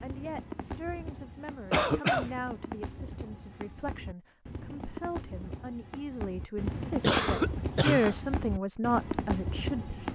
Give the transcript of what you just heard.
And yet stirrings of memory, coming now to the assistance of reflection, compelled him uneasily to insist that here something was not as it should be.